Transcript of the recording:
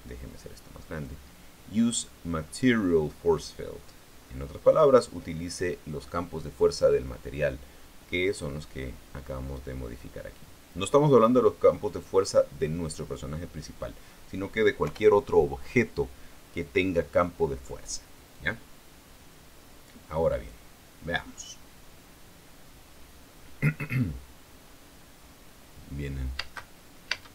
Déjenme hacer esto más grande. Use material force field. En otras palabras, utilice los campos de fuerza del material, que son los que acabamos de modificar aquí. No estamos hablando de los campos de fuerza de nuestro personaje principal, sino que de cualquier otro objeto que tenga campo de fuerza. ¿Ya? Ahora bien, veamos. Vienen